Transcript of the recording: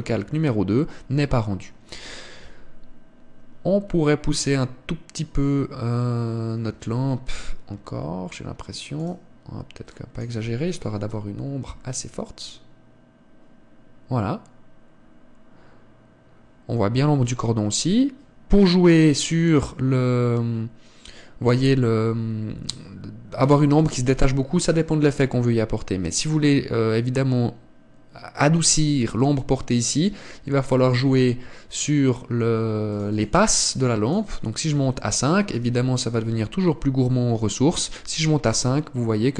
calque numéro 2 n'est pas rendu. On pourrait pousser un tout petit peu notre lampe encore, j'ai l'impression. On va peut-être pas exagérer, histoire d'avoir une ombre assez forte. Voilà. On voit bien l'ombre du cordon aussi. Pour jouer sur le... Vous voyez, avoir une ombre qui se détache beaucoup, ça dépend de l'effet qu'on veut y apporter. Mais si vous voulez évidemment adoucir l'ombre portée ici, il va falloir jouer sur les passes de la lampe. Donc si je monte à 5, évidemment ça va devenir toujours plus gourmand en ressources. Si je monte à 5, vous voyez que